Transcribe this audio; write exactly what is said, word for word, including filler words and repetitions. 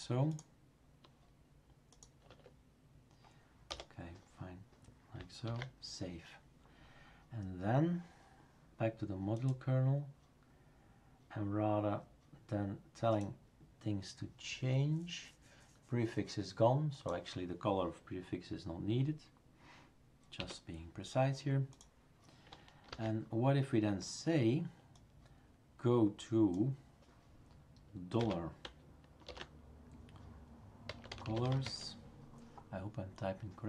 so. Okay, fine, like so, save. And then back to the module kernel, and rather than telling things to change, prefix is gone, so actually the color of prefix is not needed, just being precise here. And what if we then say go to dollar colors, I hope I'm typing correctly.